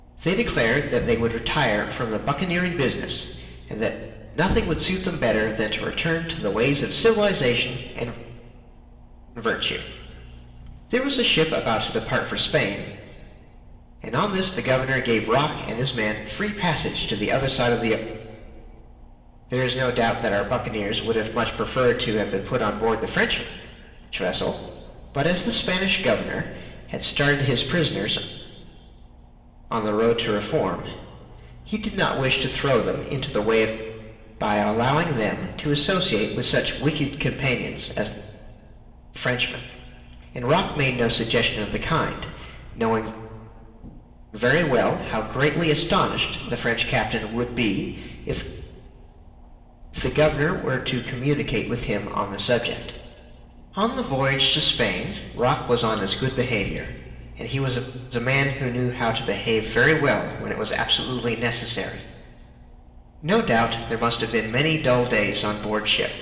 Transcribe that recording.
They declared that they would retire from the buccaneering business, and that nothing would suit them better than to return to the ways of civilization and virtue. There was a ship about to depart for Spain, and on this the governor gave Rock and his men free passage to the other side of the ocean. There is no doubt that our buccaneers would have much preferred to have been put on board the French vessel, but as the Spanish governor had started his prisoners on the road to reform, he did not wish to throw them into the way by allowing them to associate with such wicked companions as the Frenchmen, and Rock made no suggestion of the kind, knowing very well how greatly astonished the French captain would be if the governor were to communicate with him on the subject. On the voyage to Spain, Rock was on his good behavior, and he was a man who knew how to behave very well when it was absolutely necessary. No doubt there must have been many dull days on board ship,